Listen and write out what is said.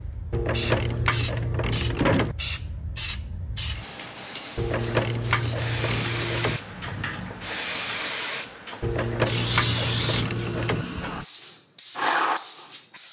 (no speech)